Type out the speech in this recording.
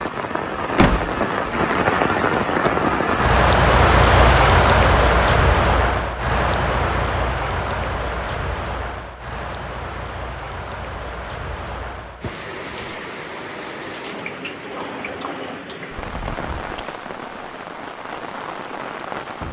(no speech)